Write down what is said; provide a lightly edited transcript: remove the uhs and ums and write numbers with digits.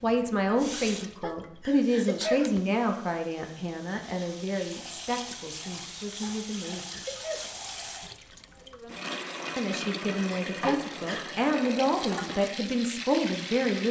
Why, it's my own crazy quilt. But it isn't crazy now, cried Aunt Hannah, and her very spectacles seemed to glisten with amazement. She had given away the crazy quilt and the doll baby, but had been scolded very